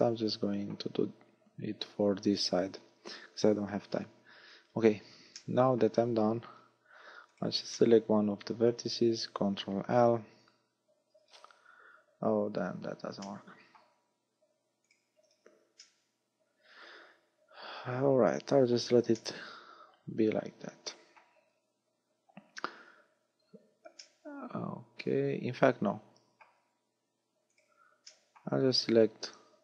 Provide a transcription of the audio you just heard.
I'm just going to do it for this side because I don't have time. Okay, now that I'm done, I just select one of the vertices, Ctrl L. Oh damn, that doesn't work. Alright, I'll just let it be like that. Okay, in fact no. I'll just select